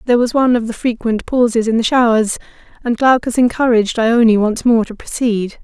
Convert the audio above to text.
There was one of the frequent pauses in the showers, and Glaucus encouraged Ione once more to proceed,